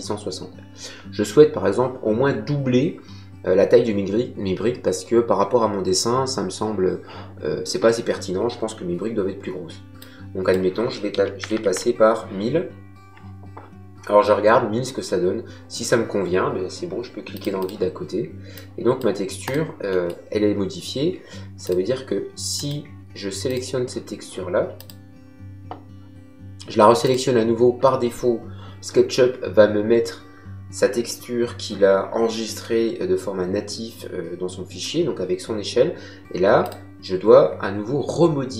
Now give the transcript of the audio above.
660. Je souhaite par exemple au moins doubler la taille de mes briques parce que par rapport à mon dessin, ça me semble, c'est pas assez pertinent, je pense que mes briques doivent être plus grosses. Donc admettons, je vais passer par 1000. Alors je regarde 1000 ce que ça donne. Si ça me convient, ben c'est bon, je peux cliquer dans le vide à côté. Et donc ma texture, elle est modifiée. Ça veut dire que si je sélectionne cette texture-là, je la resélectionne à nouveau par défaut, SketchUp va me mettre sa texture qu'il a enregistrée de format natif dans son fichier, donc avec son échelle. Et là, je dois à nouveau remodifier